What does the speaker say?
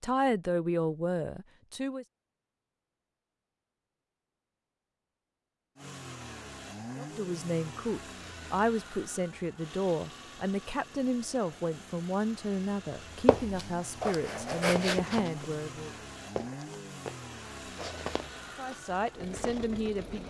Tired though we all were, 2 was named Cook. I was put sentry at the door, and the captain himself went from one to another, keeping up our spirits and lending a hand wherever. Try sight and send them here to pick